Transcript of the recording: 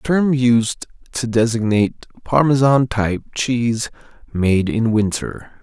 term used to designate Parmesan-type cheese made in winter.